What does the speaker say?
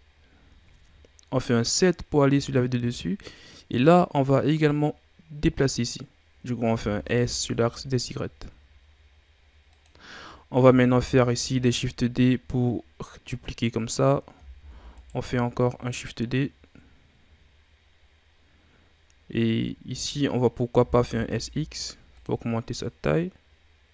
On fait un 7 pour aller sur la vidéo dessus. Et là, on va également déplacer ici. Du coup, on fait un S sur l'axe des Y. On va maintenant faire ici des Shift D pour dupliquer comme ça. On fait encore un Shift D. Et ici, on va pourquoi pas faire un SX pour augmenter sa taille.